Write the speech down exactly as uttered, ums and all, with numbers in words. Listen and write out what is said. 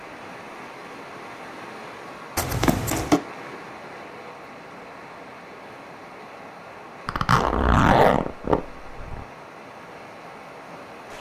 (no speech)